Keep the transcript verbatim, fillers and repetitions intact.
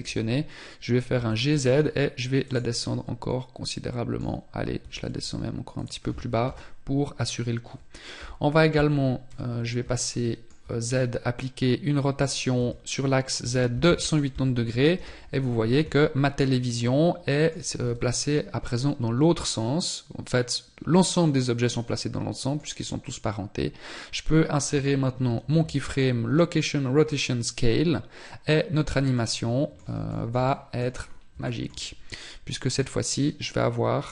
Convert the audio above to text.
sélectionner, je vais faire un G Z et je vais la descendre encore considérablement. Allez, je la descends même encore un petit peu plus bas pour assurer le coup. On va également, euh, je vais passer euh, Z, appliquer une rotation sur l'axe Z de cent quatre-vingt-dix degrés et vous voyez que ma télévision est euh, placée à présent dans l'autre sens. En fait, l'ensemble des objets sont placés dans l'ensemble puisqu'ils sont tous parentés. Je peux insérer maintenant mon keyframe Location Rotation Scale et notre animation euh, va être magique puisque cette fois-ci je vais avoir